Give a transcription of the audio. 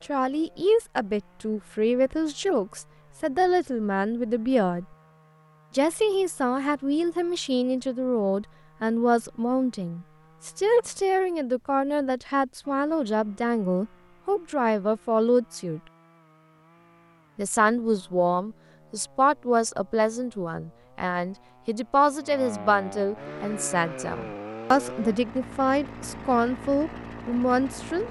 "Charlie is a bit too free with his jokes," said the little man with the beard. Jessie, he saw, had wheeled her machine into the road and was mounting. Still staring at the corner that had swallowed up Dangle, Hoopdriver followed suit. The sun was warm, the spot was a pleasant one, and he deposited his bundle and sat down. Was the dignified, scornful remonstrance